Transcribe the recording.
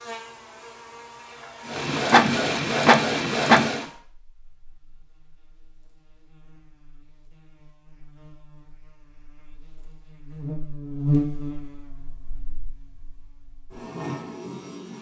(no speech)